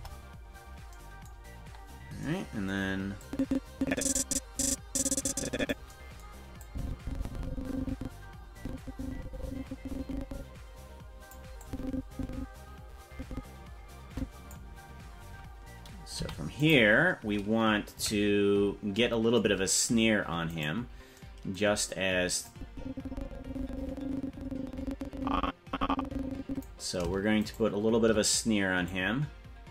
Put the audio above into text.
Alright, and then... So from here, we want to get a little bit of a sneer on him, just as... So we're going to put a little bit of a sneer on him.